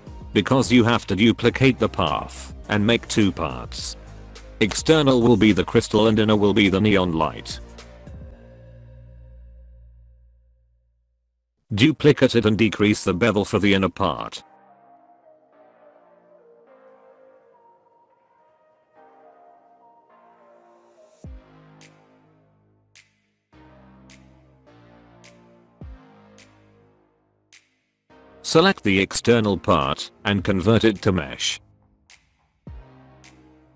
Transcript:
Because you have to duplicate the path and make 2 parts. External will be the crystal and inner will be the neon light. Duplicate it and decrease the bevel for the inner part. Select the external part and convert it to mesh.